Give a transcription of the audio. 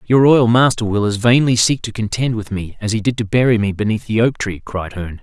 "Your royal master will as vainly seek to contend with me as he did to bury me beneath the oak tree," cried Herne.